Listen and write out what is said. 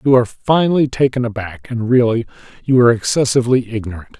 You are finally taken aback, and really, you are excessively ignorant.